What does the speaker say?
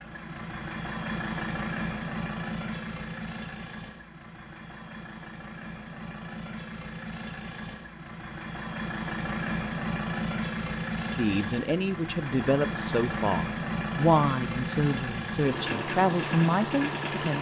Than any which have developed so far. Wide and sober research have traveled from Michael's to Penn